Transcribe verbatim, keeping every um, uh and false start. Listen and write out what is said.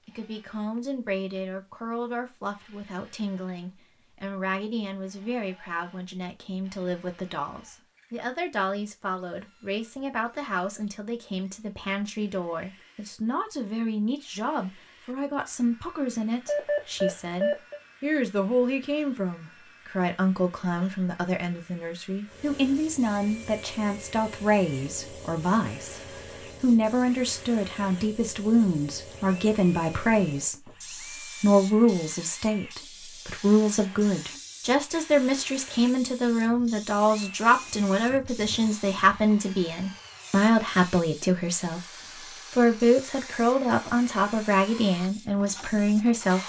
It could be combed and braided or curled or fluffed without tingling, and Raggedy Ann was very proud when Jeanette came to live with the dolls. The other dollies followed, racing about the house until they came to the pantry door. "It's not a very neat job, for I got some puckers in it," she said. "Here's the hole he came from," cried Uncle Clem from the other end of the nursery. "Who envies none that chance doth raise or vice, who never understood how deepest wounds are given by praise, nor rules of state, but rules of good." Just as their mistress came into the room, the dolls dropped in whatever positions they happened to be in, smiled happily to herself, for Boots had curled up on top of Raggedy Ann and was purring herself